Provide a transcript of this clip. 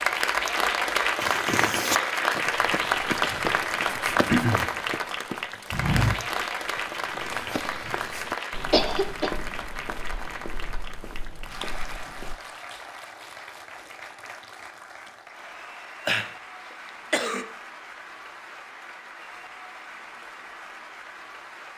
(no speech)